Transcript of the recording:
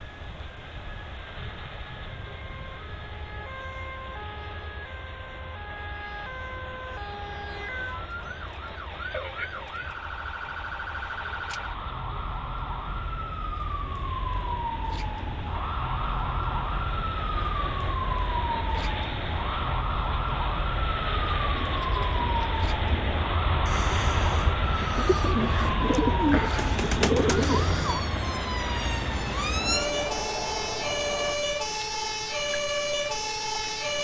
(no speech)